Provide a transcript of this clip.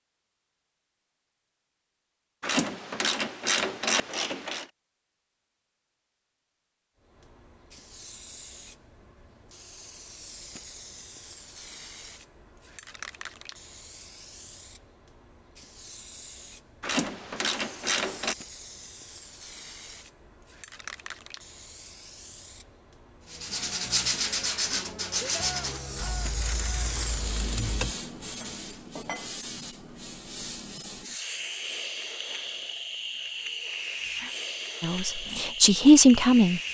She hears him coming.